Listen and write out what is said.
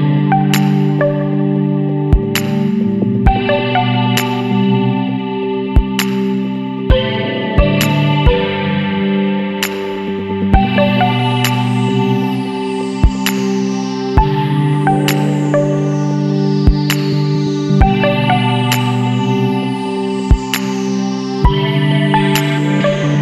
(no speech)